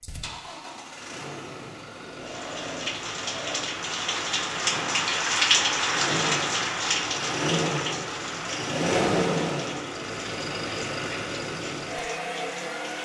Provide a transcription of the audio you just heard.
(no speech)